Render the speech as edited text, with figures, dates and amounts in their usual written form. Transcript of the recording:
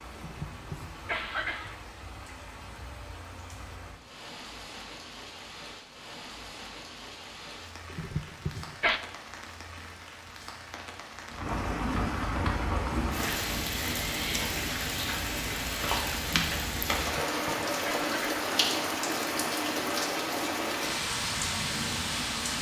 (no speech)